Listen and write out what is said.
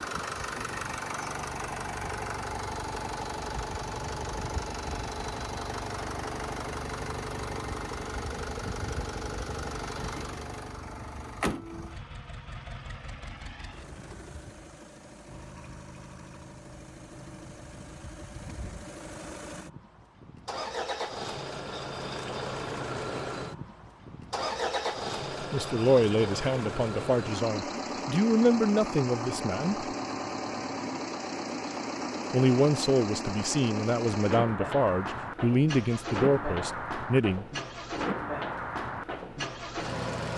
Mr. Loy laid his hand upon Defarge's arm. "Do you remember nothing of this man?" Only one soul was to be seen, and that was Madame Defarge, who leaned against the doorpost, knitting.